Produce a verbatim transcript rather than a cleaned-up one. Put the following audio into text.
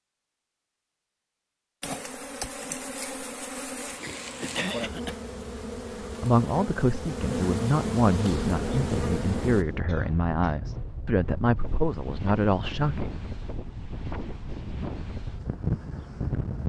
Among all the Kostikins, there was not one who was not infinitely inferior to her in my eyes, so that my proposal was not at all shocking.